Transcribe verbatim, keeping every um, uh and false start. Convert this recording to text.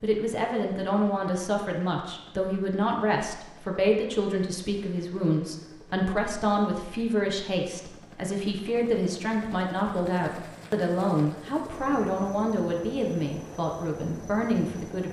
But it was evident that Onawandah suffered much, though he would not rest, forbade the children to speak of his wounds, and pressed on with feverish haste, as if he feared that his strength might not hold out. But alone, how proud Onawandah would be of me, thought Reuben, burning for the good of